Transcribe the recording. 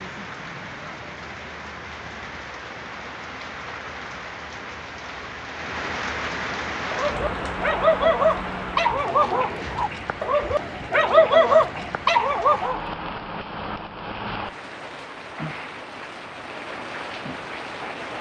(no speech)